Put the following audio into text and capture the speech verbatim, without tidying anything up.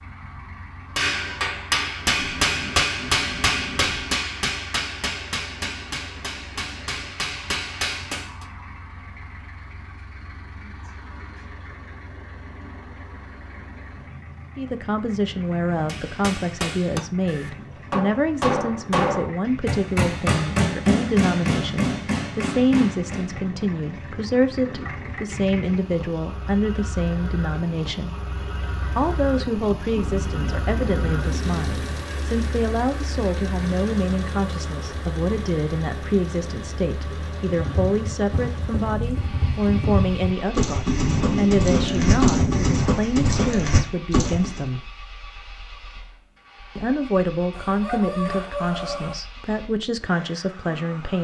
Be the composition whereof the complex idea is made, whenever existence makes it one particular thing under any denomination, the same existence continued preserves it the same individual under the same denomination. All those who hold pre-existence are evidently of this mind, since they allow the soul to have no remaining consciousness of what it did in that pre-existent state, either wholly separate from body or informing any other body, and if they should not, this plain experience would be against them. The unavoidable concomitant of consciousness, that which is conscious of pleasure and pain,